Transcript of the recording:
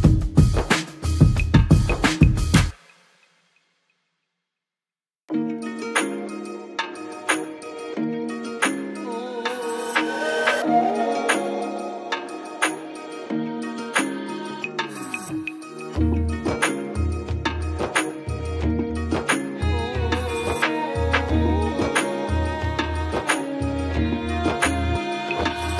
(no speech)